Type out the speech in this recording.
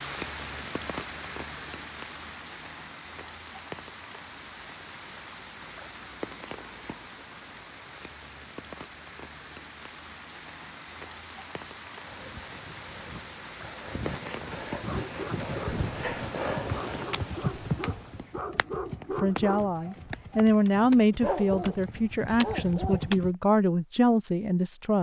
French allies, and they were now made to feel that their future actions were to be regarded with jealousy and distrust.